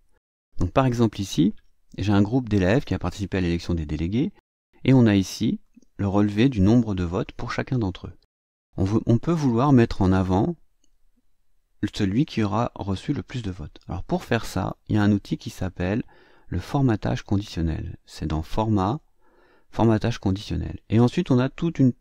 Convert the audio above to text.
Donc par exemple ici, j'ai un groupe d'élèves qui a participé à l'élection des délégués, et on a ici le relevé du nombre de votes pour chacun d'entre eux. On peut vouloir mettre en avant celui qui aura reçu le plus de votes. Alors pour faire ça, il y a un outil qui s'appelle le formatage conditionnel. C'est dans Format, Formatage conditionnel. Et ensuite on a toute une